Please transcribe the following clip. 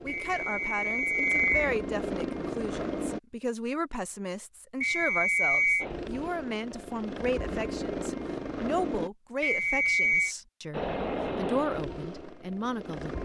We cut our patterns into very definite conclusions, because we were pessimists and sure of ourselves. You are a man to form great affections. Noble, great affections. The door opened, and Monica looked